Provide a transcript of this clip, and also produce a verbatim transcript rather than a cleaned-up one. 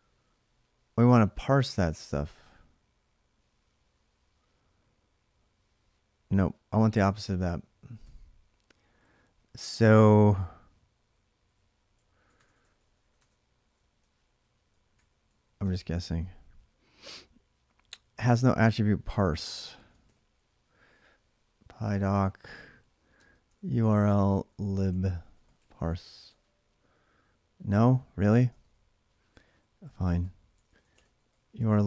We want to parse that stuff. No, I want the opposite of that. So I'm just guessing. Has no attribute parse. PyDoc U R L lib parse. No, really? Fine. U R L